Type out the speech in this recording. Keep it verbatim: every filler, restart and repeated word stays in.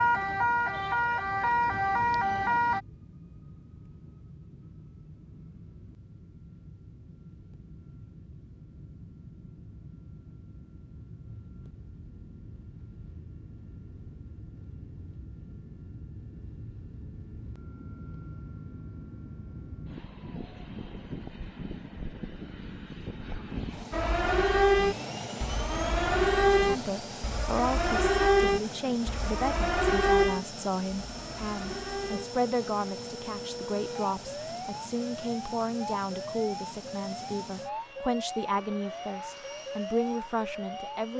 Remember, Aral perceptibly changed for the better since I last saw him, and, and spread their garments to catch the great drops that soon came pouring down to cool the sick man's fever, quench the agony of thirst, and bring refreshment to every